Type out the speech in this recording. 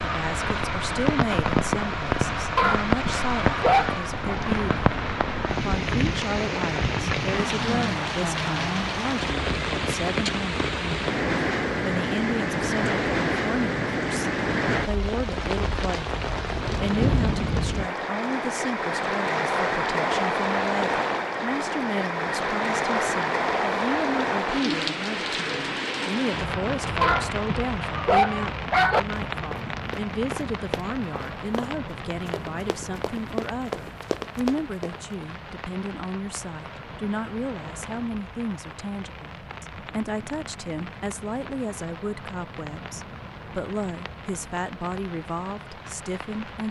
Baskets are still made in some places and are much sought after because of their beauty. Upon Queen Charlotte Islands, there is a dwelling of this kind, large enough to hold 700 people. When the Indians of Central California were first settled, they wore but little clothing. They knew how to construct only the simplest dwellings for protection from the weather. Master Metamors promised himself that he would not repeat it another time. Many of the forest folk stole down from Blue Mountain after nightfall and visited the farmyard in the hope of getting a bite of something or other. Remember that you, dependent on your sight, do not realize how many things are tangible. And I touched him as lightly as I would cobwebs. But lo, his fat body revolved, stiffened, and